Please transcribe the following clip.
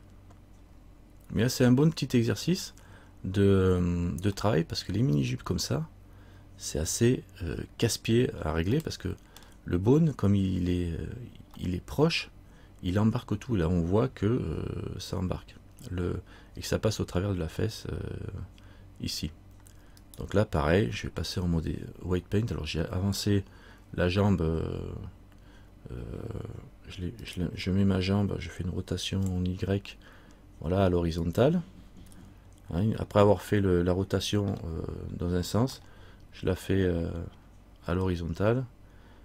Mais là, c'est un bon petit exercice de travail, parce que les mini-jupes comme ça, c'est assez casse-pied à régler, parce que le bone, comme il est proche, il embarque tout. Là, on voit que ça embarque. Et que ça passe au travers de la fesse ici. Donc là, pareil, je vais passer en mode white paint. Alors, j'ai avancé la jambe. Je mets ma jambe, je fais une rotation en Y, voilà, à l'horizontale. Hein, après avoir fait la rotation dans un sens, je la fais à l'horizontale.